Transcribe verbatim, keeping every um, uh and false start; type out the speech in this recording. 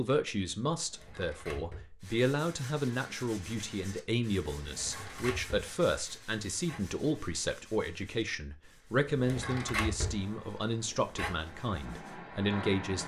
Virtues must, therefore, be allowed to have a natural beauty and amiableness, which, at first, antecedent to all precept or education, recommends them to the esteem of uninstructed mankind, and engages